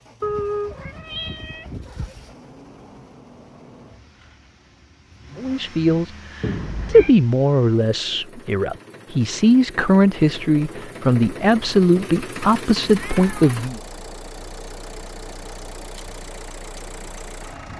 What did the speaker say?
Always feels to be more or less irrelevant. He sees current history from the absolutely opposite point of view.